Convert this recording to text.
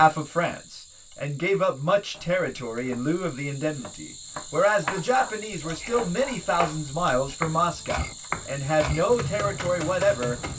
half of France, and gave up much territory in lieu of the indemnity, whereas the Japanese were still many thousands miles from Moscow, and had no territory whatever